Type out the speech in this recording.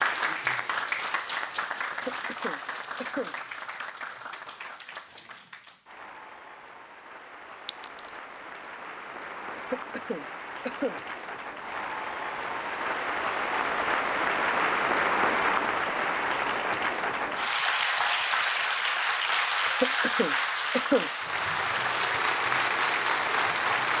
(no speech)